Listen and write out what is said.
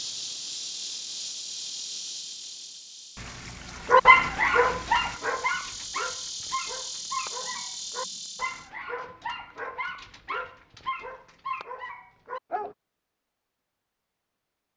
(no speech)